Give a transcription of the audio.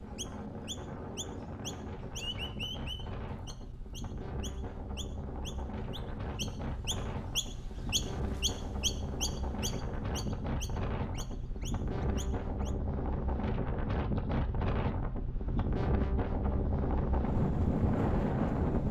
(no speech)